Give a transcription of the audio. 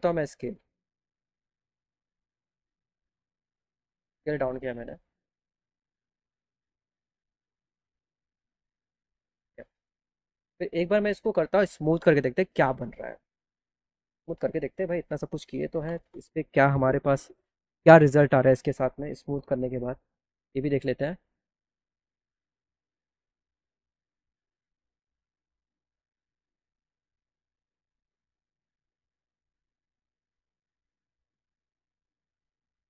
मैं scale down किया मैंने। फिर एक बार मैं इसको करता हूँ स्मूथ करके, देखते हैं क्या बन रहा है। स्मूथ करके देखते हैं भाई, इतना सब कुछ किए तो है, इस पर क्या हमारे पास क्या रिजल्ट आ रहा है इसके साथ में स्मूथ करने के बाद, ये भी देख लेते हैं।